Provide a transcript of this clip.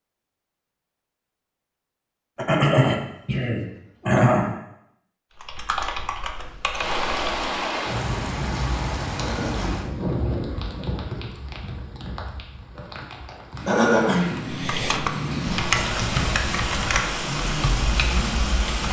(no speech)